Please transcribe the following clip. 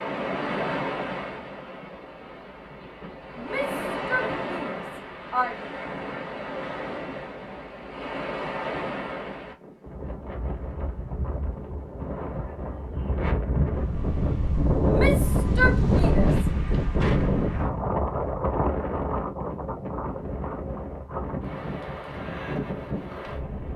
(no speech)